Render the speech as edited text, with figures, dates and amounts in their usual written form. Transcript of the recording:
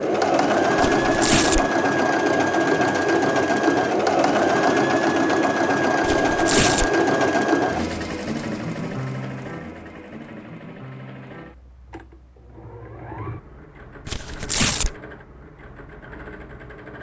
(no speech)